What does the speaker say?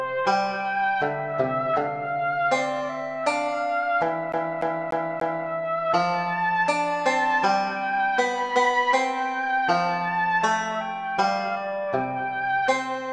(no speech)